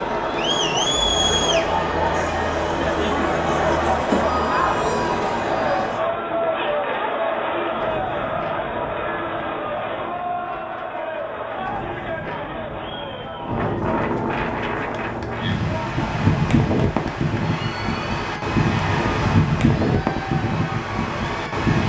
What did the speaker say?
(no speech)